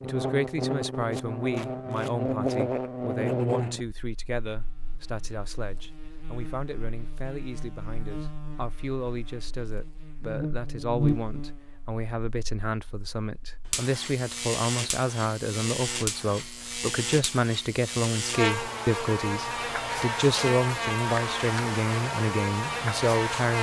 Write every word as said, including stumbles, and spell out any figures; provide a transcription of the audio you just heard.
It was greatly to my surprise when we, my own party, with a one, two, three together, started our sledge, and we found it running fairly easily behind us. Our fuel only just does it, but that is all we want, and we have a bit in hand for the summit. On this we had to pull almost as hard as on the upward slope, but could just manage to get along and ski difficulties. Did just the wrong thing by straining again and again, and so tiring